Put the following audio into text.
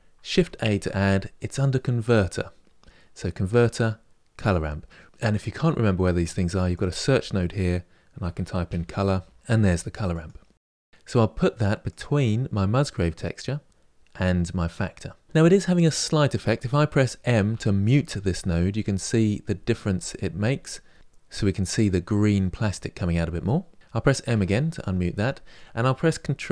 Shift A to add, it's under Converter. So Converter, Color Ramp. And if you can't remember where these things are, you've got a search node here, and I can type in color, and there's the color ramp. So I'll put that between my Musgrave texture and my factor. Now it is having a slight effect. If I press M to mute this node, you can see the difference it makes. So we can see the green plastic coming out a bit more. I'll press M again to unmute that, and I'll press Ctrl